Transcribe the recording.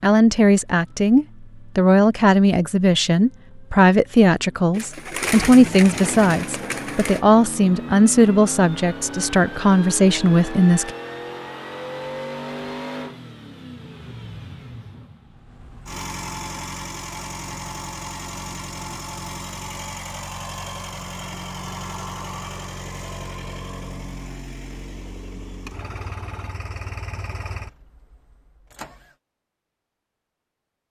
Ellen Terry's acting, the Royal Academy exhibition, private theatricals, and 20 things besides, but they all seemed unsuitable subjects to start conversation with in this case.